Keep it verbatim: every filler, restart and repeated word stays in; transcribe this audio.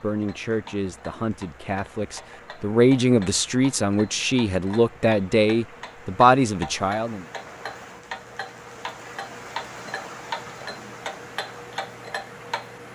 burning churches, the hunted Catholics, the raging of the streets on which she had looked that day, the bodies of a child. And